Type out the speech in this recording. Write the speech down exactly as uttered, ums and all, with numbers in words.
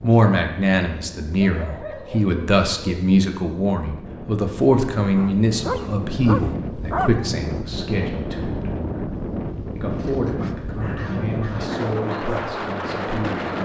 More magnanimous than Nero, he would thus give musical warning of the forthcoming municipal upheaval that Quicksand was scheduled to endure. It got forwarded by Picard to lay on his soiled breast in the subdued